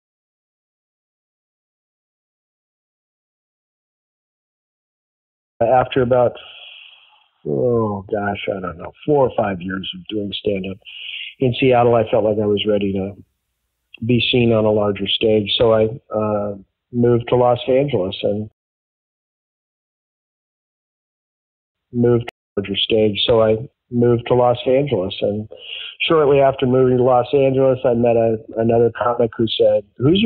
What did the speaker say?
After about, I don't know, 4 or 5 years of doing stand-up in Seattle, I felt like I was ready to be seen on a larger stage. So I moved to Los Angeles and shortly after moving to Los Angeles, I met another comic who said, "Who's